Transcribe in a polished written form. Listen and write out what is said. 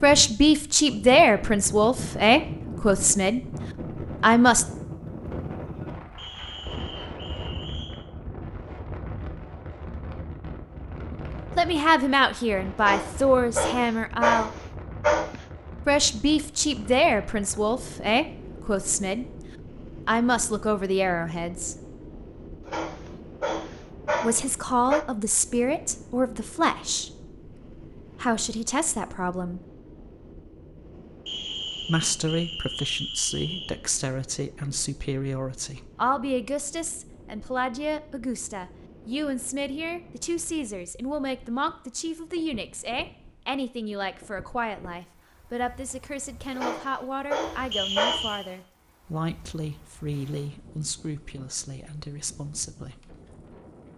"Fresh beef cheap there, Prince Wolf, eh?" quoth Smid. "I must..." "Let me have him out here, and by Thor's hammer I'll..." "Fresh beef cheap there, Prince Wolf, eh?" quoth Smid. "I must look over the arrowheads." Was his call of the spirit or of the flesh? How should he test that problem? Mastery, proficiency, dexterity, and superiority. "I'll be Augustus, and Pelagia Augusta. You and Smid here, the two Caesars, and we'll make the monk the chief of the eunuchs, eh? Anything you like for a quiet life. But up this accursed kennel of hot water, I go no farther." Lightly, freely, unscrupulously, and irresponsibly.